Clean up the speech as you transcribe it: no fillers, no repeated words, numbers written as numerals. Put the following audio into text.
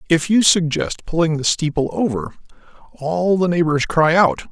If you suggest pulling the steeple over, all the neighbors cry out,